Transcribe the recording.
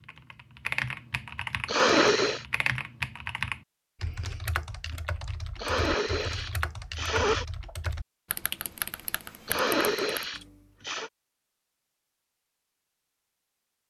(no speech)